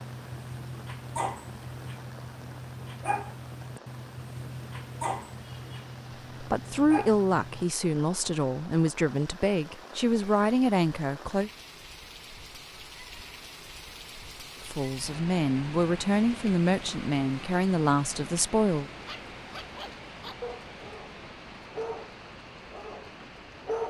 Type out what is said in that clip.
But through ill luck he soon lost it all and was driven to beg. She was riding at anchor close. Fuls of men were returning from the merchantman carrying the last of the spoil.